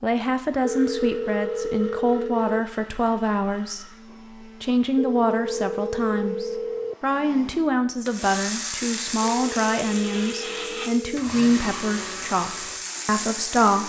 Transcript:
Lay 1/2 dozen sweetbreads in cold water for 12 hours, changing the water several times. Fry in 2 ounces of butter 2 small dry onions and 2 green peppers chopped, 1/2 of stock,